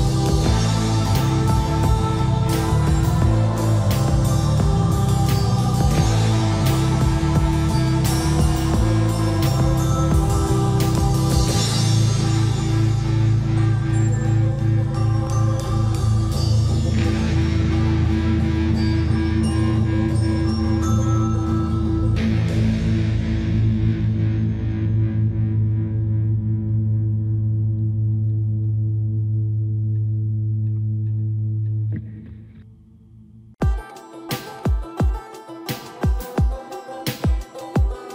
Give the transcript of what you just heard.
(no speech)